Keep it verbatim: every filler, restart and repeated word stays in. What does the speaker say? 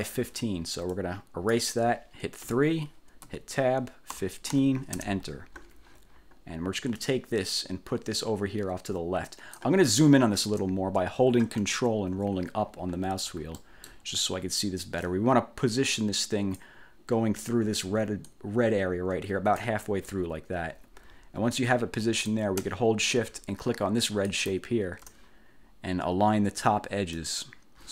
fifteen. So we're gonna erase that, hit three, hit tab, fifteen, and enter. And we're just gonna take this and put this over here off to the left. I'm gonna zoom in on this a little more by holding control and rolling up on the mouse wheel, just so I can see this better. We wanna position this thing going through this red, red area right here, about halfway through like that. And once you have it positioned there, we could hold shift and click on this red shape here and align the top edges.